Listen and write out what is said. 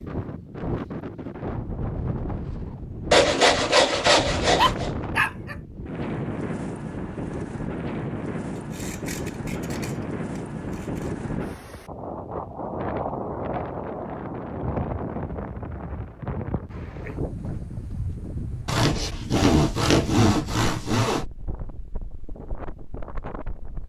(no speech)